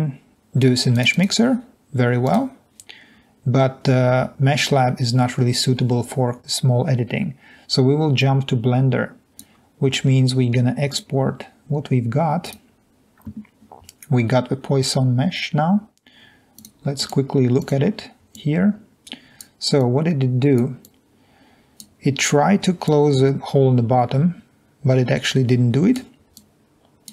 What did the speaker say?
do this in Mesh Mixer very well, but MeshLab is not really suitable for small editing. So we will jump to Blender, which means we're gonna export what we've got. We got the Poisson mesh now. Let's quickly look at it here. So what did it do? It tried to close a hole in the bottom, but it actually didn't do it.